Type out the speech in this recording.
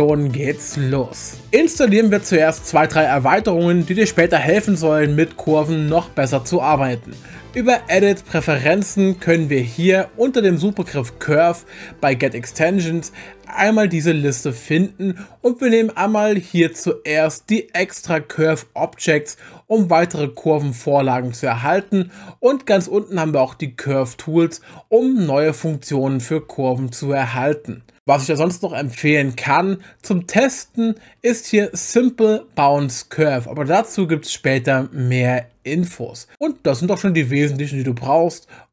Schon geht's los. Installieren wir zuerst 2-3 Erweiterungen, die dir später helfen sollen, mit Kurven noch besser zu arbeiten. Über Edit Präferenzen können wir hier unter dem Suchbegriff Curve bei Get Extensions einmal diese Liste finden und wir nehmen einmal hier zuerst die extra Curve Objects, um weitere Kurvenvorlagen zu erhalten, und ganz unten haben wir auch die Curve Tools, um neue Funktionen für Kurven zu erhalten. Was ich da sonst noch empfehlen kann zum Testen ist hier Simple Bounce Curve, aber dazu gibt es später mehr Infos. Und das sind doch schon die wesentlichen, die du brauchst,